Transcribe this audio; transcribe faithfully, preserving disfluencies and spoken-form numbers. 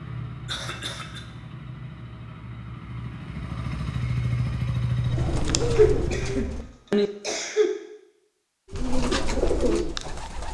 (no speech)